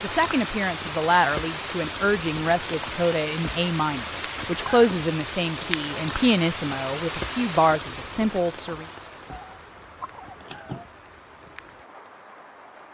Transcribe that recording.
The second appearance of the latter leads to an urging restless coda in A minor, which closes in the same key and pianissimo with a few bars of the simple, serene.